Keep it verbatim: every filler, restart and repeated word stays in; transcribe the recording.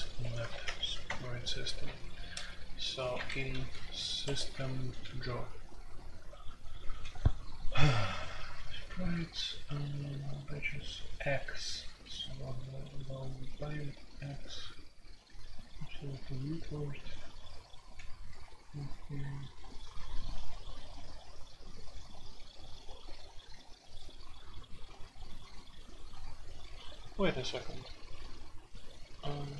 in the scoring system. So in system draw. Sprites, um, I choose X. So the value X. So to report. Okay. Wait a second. Um,